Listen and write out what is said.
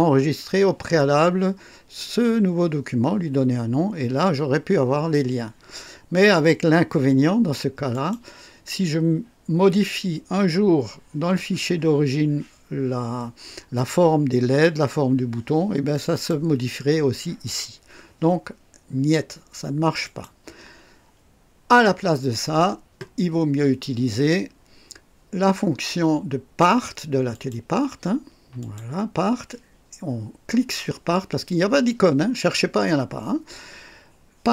enregistrer au préalable ce nouveau document, lui donner un nom, et là j'aurais pu avoir les liens. Mais avec l'inconvénient dans ce cas-là, si je modifie un jour dans le fichier d'origine la forme des LED, la forme du bouton, et bien ça se modifierait aussi ici. Donc, niet, ça ne marche pas. À la place de ça, il vaut mieux utiliser la fonction de part de l'atelier part. Voilà, part. On clique sur part parce qu'il n'y a pas d'icône. Cherchez pas, il n'y en a pas.